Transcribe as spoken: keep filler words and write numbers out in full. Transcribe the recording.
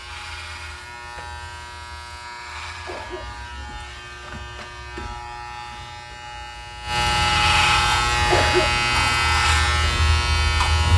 (no speech)